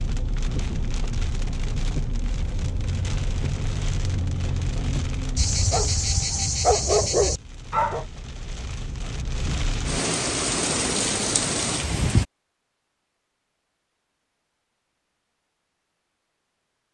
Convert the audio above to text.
(no speech)